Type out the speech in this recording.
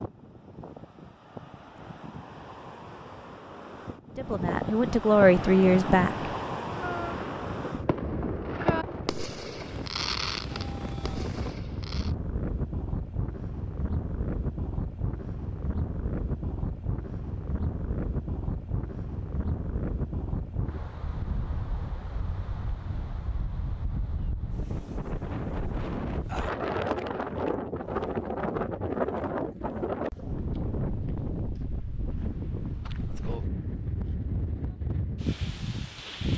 Diplomat who went to glory 3 years back. Let's go.